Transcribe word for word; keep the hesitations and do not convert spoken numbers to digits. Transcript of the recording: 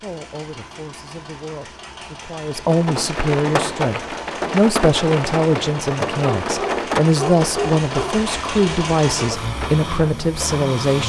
Control over the forces of the world requires only superior strength, no special intelligence and mechanics, and is thus one of the first crude devices in a primitive civilization.